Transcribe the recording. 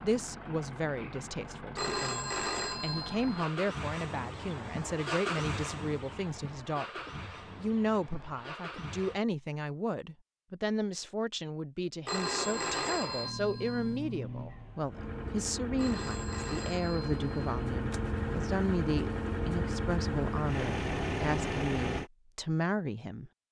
This was very distasteful to the Earl, and he came home therefore in a bad humor, and said a great many disagreeable things to his daughter. "You know, Papa, if I could do anything I would. But then the misfortune would be to him so terrible, so irremediable." "Well then, His Serene Highness, the heir of the Duke of Omnium, has done me the inexpressible honor of asking me to marry him."